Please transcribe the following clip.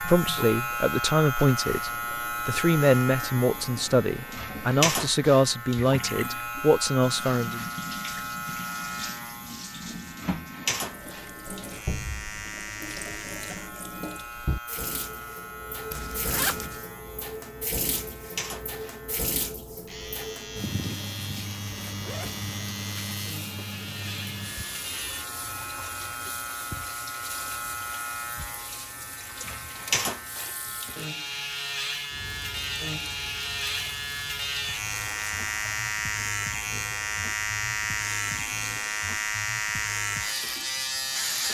Promptly, at the time appointed, the three men met in Watson's study, and after cigars had been lighted, Watson asked Farrington.